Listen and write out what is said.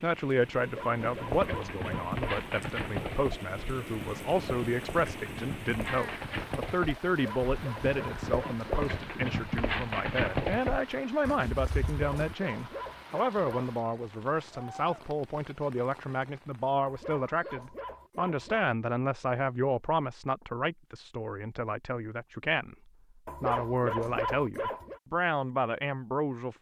Naturally, I tried to find out what was going on, but evidently the postmaster, who was also the express agent, didn't know. A 30-30 bullet embedded itself in the post an inch or two from my head, and I changed my mind about taking down that chain. However, when the bar was reversed and the South Pole pointed toward the electromagnet, the bar was still attracted. Understand that unless I have your promise not to write this story until I tell you that you can. Not a word will I tell you. Browned by the ambrosial